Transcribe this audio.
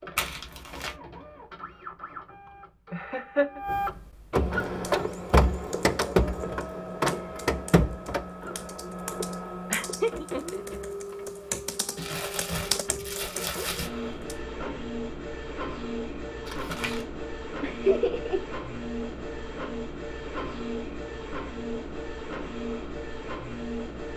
(no speech)